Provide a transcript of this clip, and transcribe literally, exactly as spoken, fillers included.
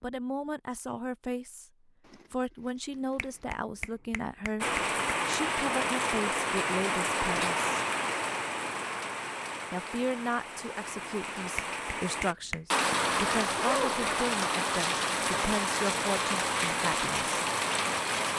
But the moment I saw her face, for when she noticed that I was looking at her, she covered her face with lotus petals. Now fear not to execute these instructions, because on the fulfillment of them depends your fortune and happiness.